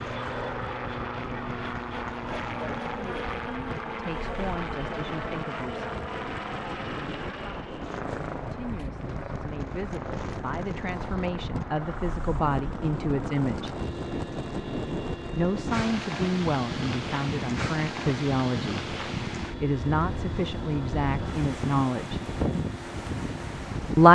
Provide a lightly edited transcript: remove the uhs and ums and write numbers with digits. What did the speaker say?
Takes form just as you think of yourself. Continuously is made visible by the transformation of the physical body into its image. No signs of being well can be founded on current physiology. It is not sufficiently exact in its knowledge.